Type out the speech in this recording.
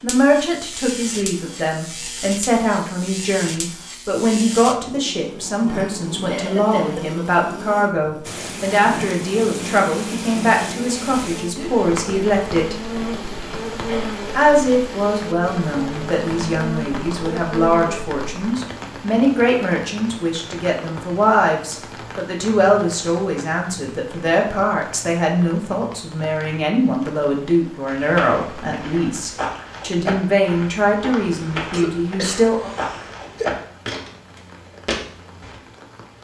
The merchant took his leave of them and set out on his journey. But when he got to the ship, some persons went to law with him about the cargo, and after a deal of trouble he came back to his cottage as poor as he had left it. As it was well known that these young ladies would have large fortunes, many great merchants wished to get them for wives, but the two eldest always answered that for their parts they had no thoughts of marrying anyone below a duke or an earl, at least, and in vain tried to reason with Beauty, who still